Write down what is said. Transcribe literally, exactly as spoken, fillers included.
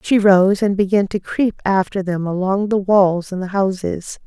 She rose and began to creep after them along the walls and the houses.